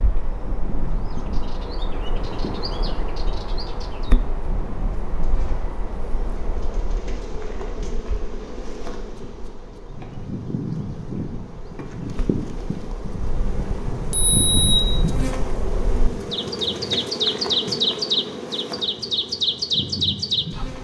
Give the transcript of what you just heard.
(no speech)